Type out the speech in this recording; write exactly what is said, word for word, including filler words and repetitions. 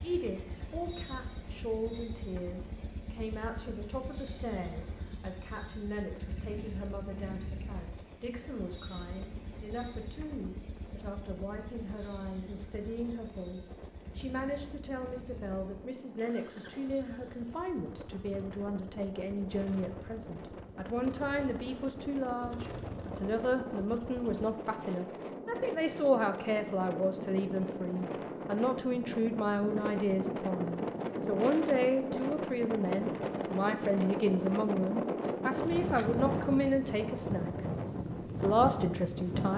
Edith, all cap, shawls and tears, came out to the top of the stairs as Captain Lennox was taking her mother down to the carriage. Dixon was crying, enough for two, but after wiping her eyes and steadying her voice, she managed to tell Mister Bell that Missus Lennox was too near her confinement to be able to undertake any journey at present. At one time the beef was too large, at another the mutton was not fat enough. I think they saw how careful I was to leave them free, and not to intrude my own ideas upon them. So one day two or three of the men, my friend Higgins among them, asked me if I would not come in and take a snack. The last interesting time